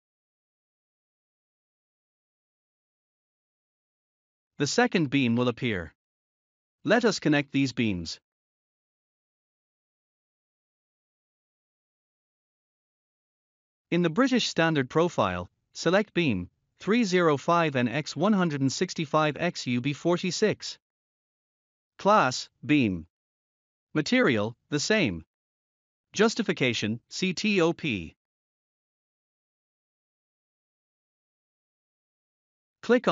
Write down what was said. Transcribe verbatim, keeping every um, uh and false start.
The second beam will appear. Let us connect these beams. In the British Standard Profile, select beam three oh five N by one sixty-five by U B forty-six. Class, beam. Material, the same. Justification, C T O P. Click on